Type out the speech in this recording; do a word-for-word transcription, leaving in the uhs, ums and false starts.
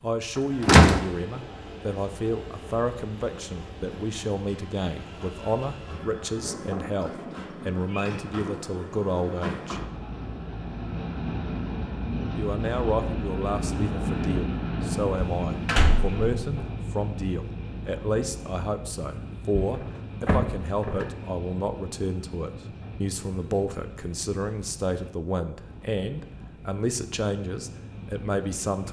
I assure you, Lady Emma, that I feel a thorough conviction that we shall meet again, with honour, riches and health, and remain together till a good old age. You are now writing your last letter for Deal, so am I. For Merton, from Deal. At least I hope so, for, if I can help it, I will not return to it. News from the Baltic, considering the state of the wind, and, unless it changes, it may be some time